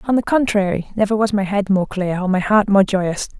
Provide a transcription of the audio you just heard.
On the contrary, never was my head more clear, or my heart more joyous,